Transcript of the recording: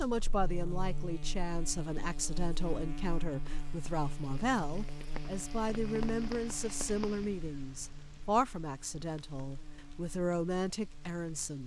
so much by the unlikely chance of an accidental encounter with Ralph Marvell as by the remembrance of similar meetings, far from accidental, with the romantic Aronson.